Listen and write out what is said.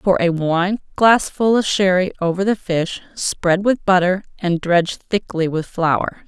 Pour a wine glass full of sherry over the fish, spread with butter, and dredge thickly with flour.